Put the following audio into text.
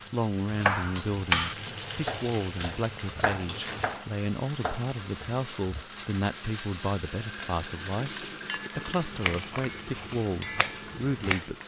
Long rambling buildings, thick-walled and black with age, lay an older part of the castle than that peopled by the better class of life, a cluster of great thick walls, rudely but